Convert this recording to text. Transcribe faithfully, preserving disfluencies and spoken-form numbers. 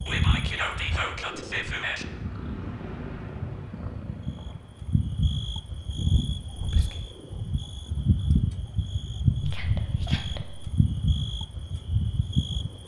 (no speech)